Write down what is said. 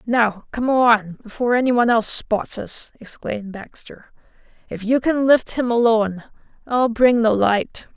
"Now, come on, before anyone else spots us," exclaimed Baxter. "If you can lift him alone, I'll bring the light."